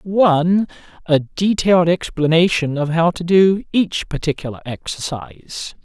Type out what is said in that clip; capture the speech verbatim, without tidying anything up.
One, a detailed explanation of how to do each particular exercise.